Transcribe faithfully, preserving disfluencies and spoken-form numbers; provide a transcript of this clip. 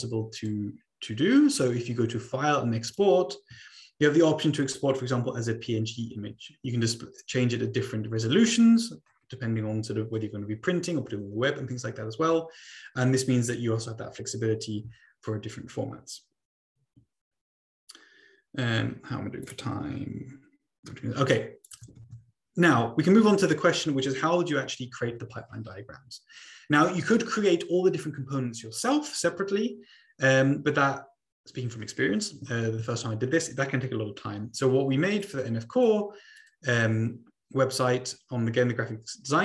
possible to, to do. So if you go to File and Export, you have the option to export, for example, as a P N G image. You can just change it at different resolutions, depending on sort of whether you're going to be printing or put it on the web and things like that as well. And this means that you also have that flexibility for different formats. Um, how am I doing for time? Okay. Now we can move on to the question, which is how would you actually create the pipeline diagrams? Now you could create all the different components yourself separately, um, but that, speaking from experience, uh, the first time I did this, that can take a lot of time. So what we made for the N F Core um, website on, again, the graphics design